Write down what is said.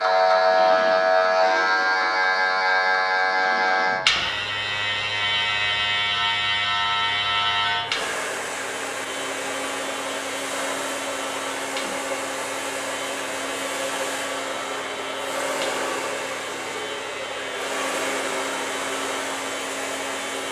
(no speech)